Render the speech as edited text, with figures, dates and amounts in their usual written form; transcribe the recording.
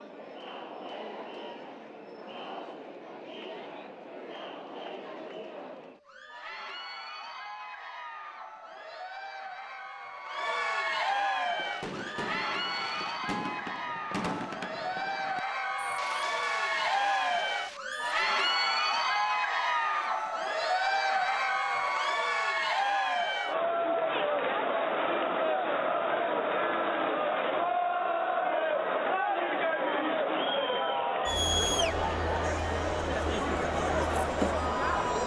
(no speech)